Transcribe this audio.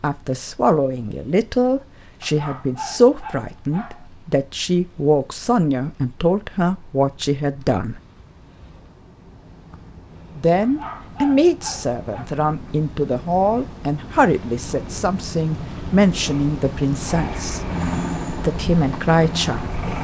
After swallowing a little, she had been so frightened that she woke Sonia and told her what she had done. Then a maidservant ran into the hall and hurriedly said something mentioning the Princess. The King cried sharply,